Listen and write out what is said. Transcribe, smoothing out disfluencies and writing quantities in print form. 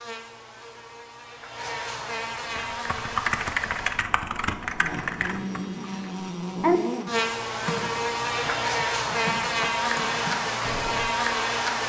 And